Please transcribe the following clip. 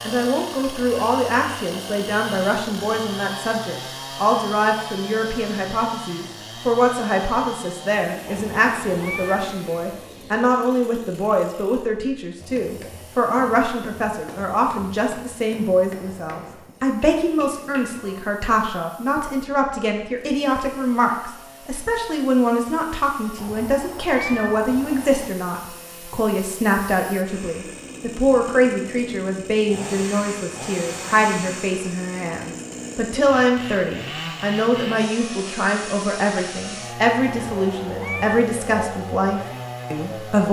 And I won't go through all the axioms laid down by Russian boys on that subject, all derived from European hypotheses, for what's a hypothesis there is an axiom with the Russian boy, and not only with the boys, but with their teachers too, for our Russian professors are often just the same boys themselves. I beg you most earnestly, Kartashov, not to interrupt again with your idiotic remarks, especially when one is not talking to you and doesn't care to know whether you exist or not, Kolya snapped out irritably. The poor crazy creature was bathed in noiseless tears, hiding her face in her hands. But till I am 30, I know that my youth will triumph over everything, every disillusionment, every disgust with life.